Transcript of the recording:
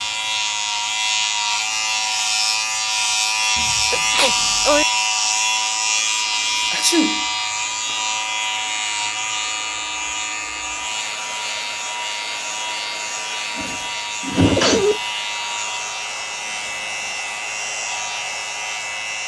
Achoo!